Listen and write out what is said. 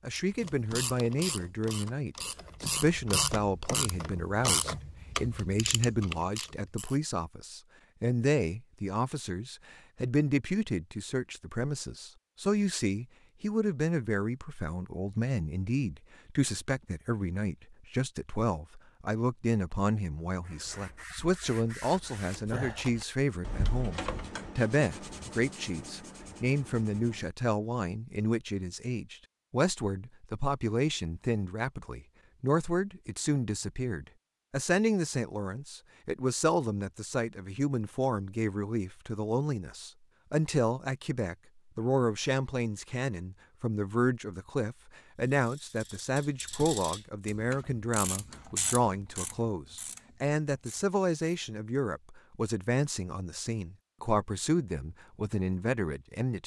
A shriek had been heard by a neighbor during the night. Suspicion of foul play had been aroused. Information had been lodged at the police office, and they, the officers, had been deputed to search the premises. So you see, he would have been a very profound old man indeed, to suspect that every night, just at 12, I looked in upon him while he slept. Switzerland also has another cheese favorite at home, Tabet, grape cheese, named from the Neuchâtel wine in which it is aged. Westward, the population thinned rapidly. Northward, it soon disappeared. Ascending the St. Lawrence, it was seldom that the sight of a human form gave relief to the loneliness, until, at Quebec, the roar of Champlain's cannon from the verge of the cliff announced that the savage prologue of the American drama was drawing to a close, and that the civilization of Europe was advancing on the scene. Quah pursued them with an inveterate enmity.